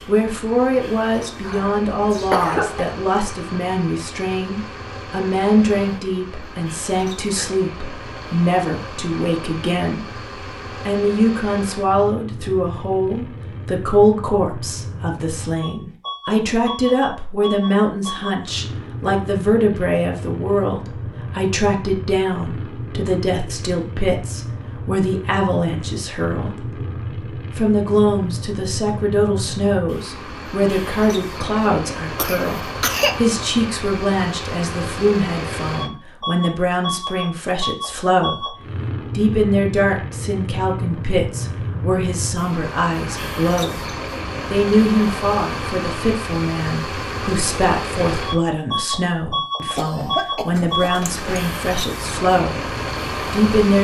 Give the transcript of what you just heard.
Wherefore it was beyond all laws that lust of man restrain. A man drank deep and sank to sleep, never to wake again. And the Yukon swallowed through a hole the cold corpse of the slain. I tracked it up where the mountains hunch like the vertebrae of the world. I tracked it down to the death-stilled pits where the avalanche is hurled. From the gloams to the sacerdotal snows where the carded clouds are curled. His cheeks were blanched as the flume had foam when the brown spring freshets flow. Deep in their dark sincalcin pits where his somber eyes glow. They knew him far for the fitful man who spat forth blood on the snow and foam when the brown spring freshets flow. Deep in their